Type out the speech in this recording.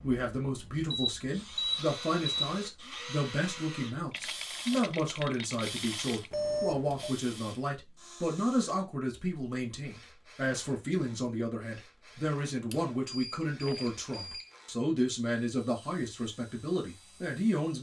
We have the most beautiful skin, the finest eyes, the best looking mouths. Not much heart inside to be sure, a walk which is not light, but not as awkward as people maintain. As for feelings on the other hand, there isn't one which we couldn't over trump. So this man is of the highest respectability, and he owns